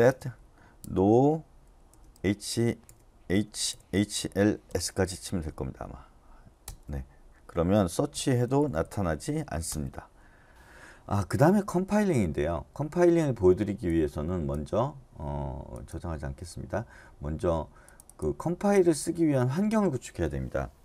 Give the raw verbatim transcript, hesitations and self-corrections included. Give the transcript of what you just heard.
that no h h h l s까지 치면 될 겁니다 아마. 네, 그러면 서치해도 나타나지 않습니다. 아, 그 다음에 컴파일링인데요. 컴파일링을 보여드리기 위해서는 먼저 어, 저장하지 않겠습니다. 먼저 그 컴파일을 쓰기 위한 환경을 구축해야 됩니다.